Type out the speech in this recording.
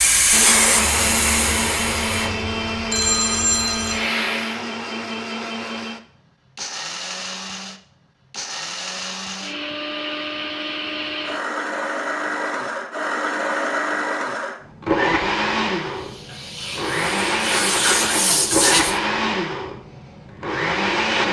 (no speech)